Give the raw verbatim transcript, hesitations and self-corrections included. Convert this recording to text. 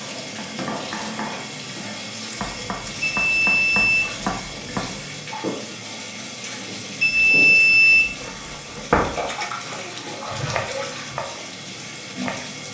(no speech)